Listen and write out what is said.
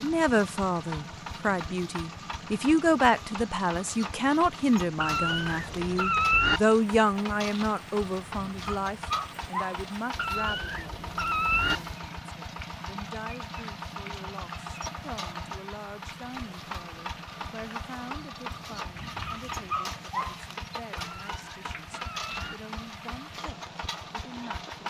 "Never, father," cried Beauty. "If you go back to the palace, you cannot hinder my going after you. Though young, I am not over fond of life, and I would much rather be than die of grief for your loss." Gone to a large dining parlour, where he found a good fire and a table covered with some very nice dishes, but only one plate with a knife.